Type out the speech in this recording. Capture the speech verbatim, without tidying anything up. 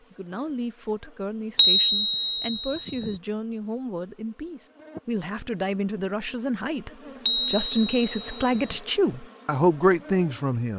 He could now leave Fort Kearny station and pursue his journey homeward in peace. "We'll have to dive into the rushes and hide, just in case it's Claggett Chew." "I hope great things from him.